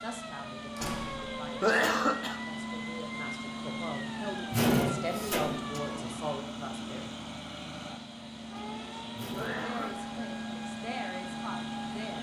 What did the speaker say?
Thus founded in 1955, Master Corporal held a field steadily on towards a solid cluster. There is fun. There.